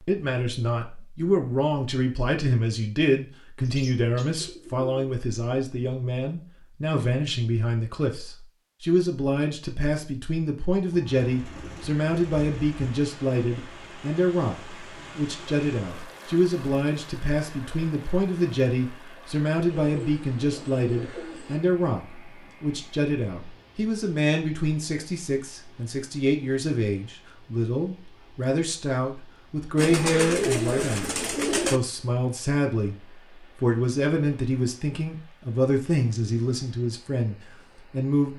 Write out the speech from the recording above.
"It matters not. You were wrong to reply to him as you did," continued Aramis, following with his eyes the young man, now vanishing behind the cliffs. She was obliged to pass between the point of the jetty, surmounted by a beacon just lighted, and a rock, which jutted out. She was obliged to pass between the point of the jetty, surmounted by a beacon just lighted, and a rock, which jutted out. He was a man between 66 and 68 years of age, little, rather stout, with gray hair and light eyes. Both smiled sadly, for it was evident that he was thinking of other things as he listened to his friend, and moved